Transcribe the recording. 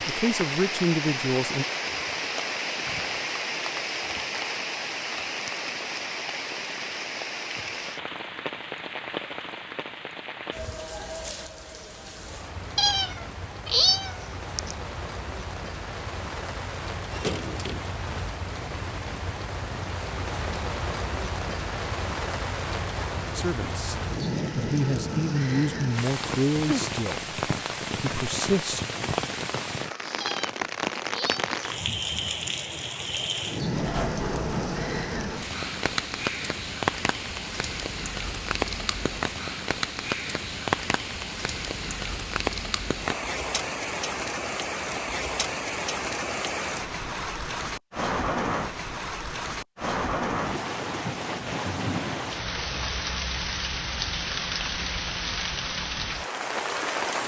A case of rich individuals and servants. He has even used me more cruelly still. He persists.